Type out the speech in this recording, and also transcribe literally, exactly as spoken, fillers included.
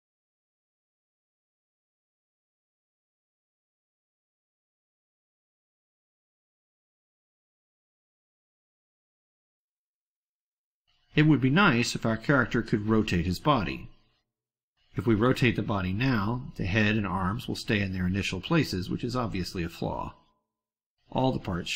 It would be nice if our character could rotate his body. If we rotate the body now, the head and arms will stay in their initial places, which is obviously a flaw. All the parts